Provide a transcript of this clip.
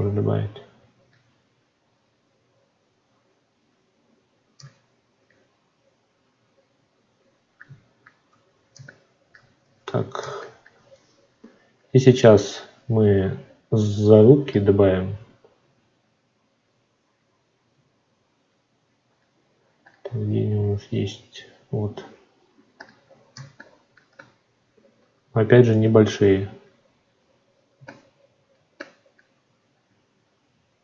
البيت. Так. И сейчас мы звуки добавим. Где у нас есть вот. Опять же небольшие.